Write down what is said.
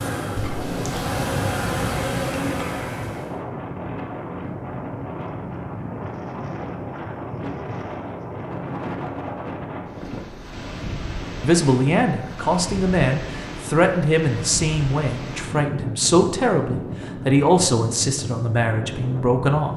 Invisible Leander, accosting the man, threatened him in the same way, which frightened him so terribly that he also insisted on the marriage being broken off.